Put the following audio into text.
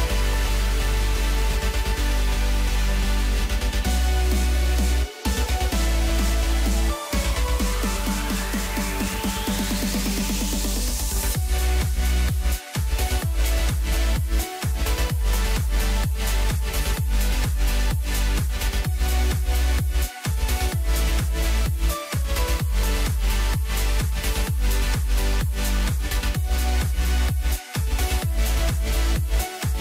(no speech)